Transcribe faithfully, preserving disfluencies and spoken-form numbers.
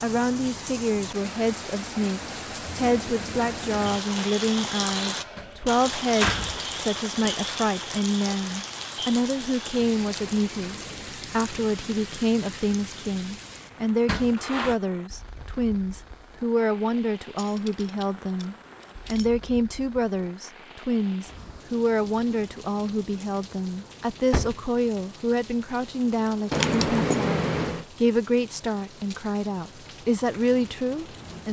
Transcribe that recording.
Around these figures were heads of snakes, heads with black jaws and glittering eyes, twelve heads such as might affright any man. Another who came was Admetus. Afterward he became a famous king. And there came two brothers, twins, who were a wonder to all who beheld them. And there came two brothers, twins, who were a wonder to all who beheld them. At this O Koyo, who had been crouching down like an infant child, gave a great start and cried out, "Is that really true?"